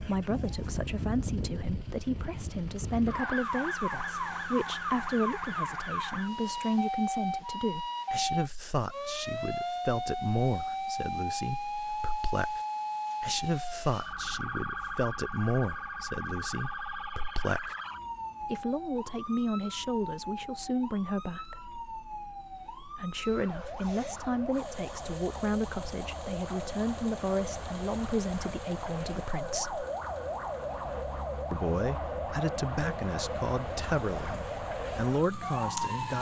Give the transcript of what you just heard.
My brother took such a fancy to him that he pressed him to spend a couple of days with us, which, after a little hesitation, the stranger consented to do. I should have thought she would have felt it more, said Lucy, perplexed. I should have thought she would have felt it more, said Lucy, perplexed. If Long will take me on his shoulders, we shall soon bring her back. And sure enough, in less time than it takes to walk round the cottage, they had returned from the forest, and Long presented the acorn to the prince. The boy had a tobacconist called Taborlin, and Lord Conniston got